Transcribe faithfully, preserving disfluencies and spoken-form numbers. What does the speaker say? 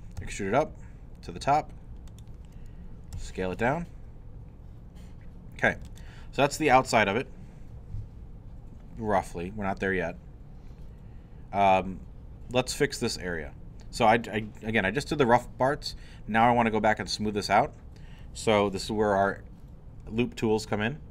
Extrude it up to the top. Scale it down. Okay, so that's the outside of it. Roughly. We're not there yet. Um, let's fix this area. So, I, I again, I just did the rough parts. Now I want to go back and smooth this out. So this is where our loop tools come in.